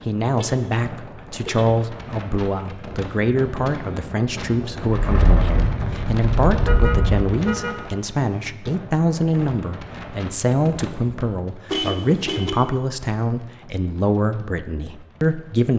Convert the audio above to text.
He now sent back to Charles of Blois the greater part of the French troops who accompanied him, and embarked with the Genoese and Spanish, 8,000 in number, and sailed to Quimperle, a rich and populous town in Lower Brittany. Given